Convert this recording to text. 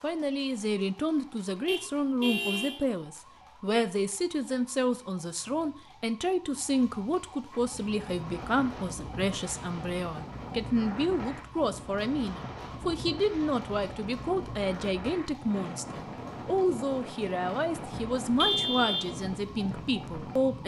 Finally, they returned to the great throne room of the palace, where they seated themselves on the throne and tried to think what could possibly have become of the precious umbrella. Captain Bill looked cross for a minute, for he did not like to be called a gigantic monster, although he realized he was much larger than the pink people. Hope